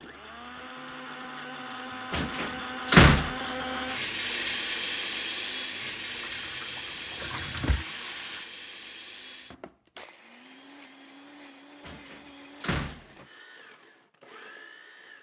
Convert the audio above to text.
(no speech)